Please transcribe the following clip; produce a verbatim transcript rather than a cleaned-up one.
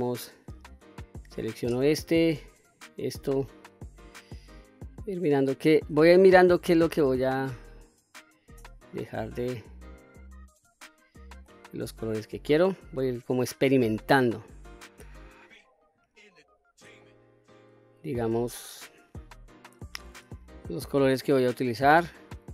Selecciono este, esto, ir mirando que voy a ir mirando qué es lo que voy a dejar de los colores que quiero, voy a ir como experimentando. Digamos los colores que voy a utilizar.